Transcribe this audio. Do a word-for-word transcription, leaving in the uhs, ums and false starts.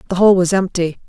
The hole was empty.